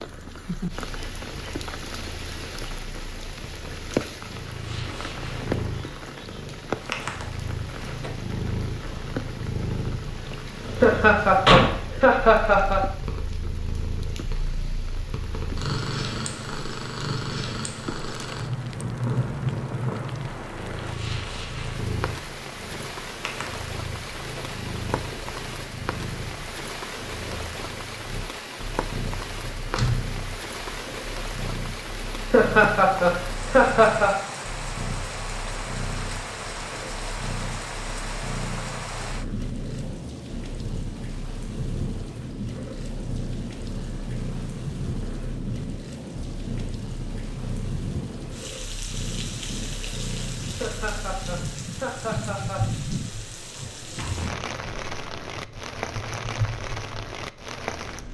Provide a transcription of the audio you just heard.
(no speech)